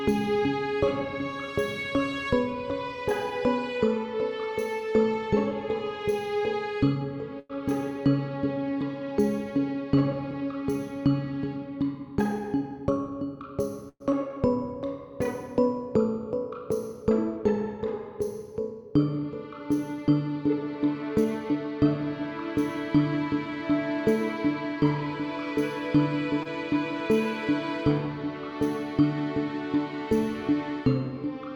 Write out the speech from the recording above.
(no speech)